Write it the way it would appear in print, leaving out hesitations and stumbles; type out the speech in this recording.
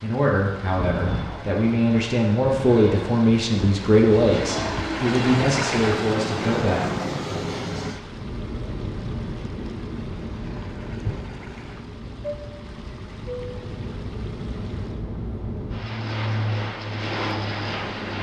In order, however, that we may understand more fully the formation of these greater lakes, it will be necessary for us to go back.